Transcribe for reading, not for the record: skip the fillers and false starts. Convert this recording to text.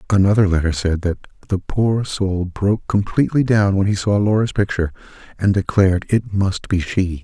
Another letter said that the poor soul broke completely down when he saw Laura's picture and declared it must be she.